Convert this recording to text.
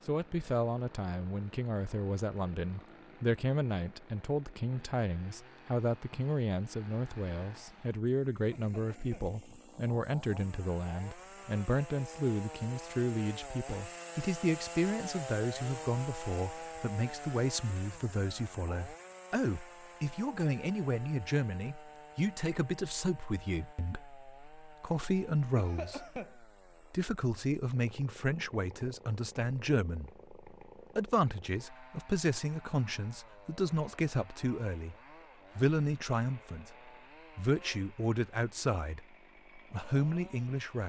So it befell on a time when King Arthur was at London, there came a knight and told the king tidings how that the King Rience of North Wales had reared a great number of people, and were entered into the land, and burnt and slew the king's true liege people. It is the experience of those who have gone before that makes the way smooth for those who follow. Oh, if you're going anywhere near Germany, you take a bit of soap with you. Coffee and rolls. Difficulty of making French waiters understand German. Advantages of possessing a conscience that does not get up too early. Villainy triumphant. Virtue ordered outside. A homely English rag.